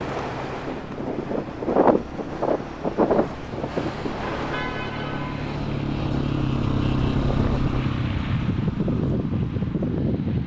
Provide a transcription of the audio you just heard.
(no speech)